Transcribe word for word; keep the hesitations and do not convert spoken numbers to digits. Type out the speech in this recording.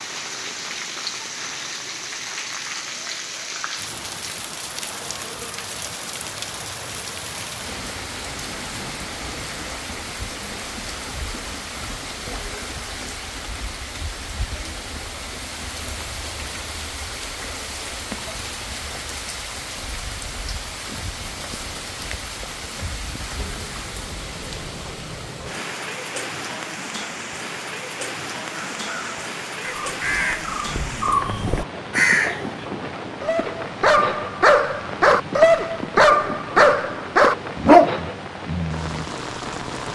(no speech)